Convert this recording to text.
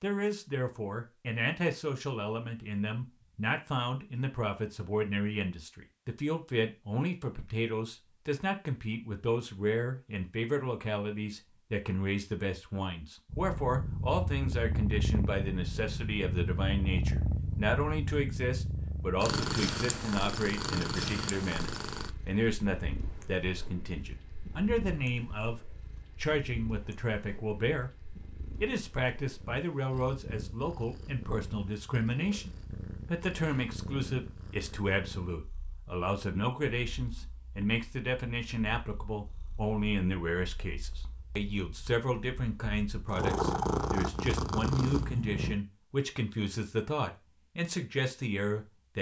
There is, therefore, an antisocial element in them not found in the profits of ordinary industry. The field fit only for potatoes does not compete with those rare and favored localities that can raise the best wines. Wherefore, all things are conditioned by the necessity of the divine nature, not only to exist, but also to exist and operate in a particular manner. And there is nothing that is contingent. Under the name of charging what the traffic will bear, it is practiced by the railroads as local and personal discrimination. But the term exclusive is too absolute, allows of no gradations, and makes the definition applicable only in the rarest cases. It yields several different kinds of products. There is just one new condition which confuses the thought and suggests the error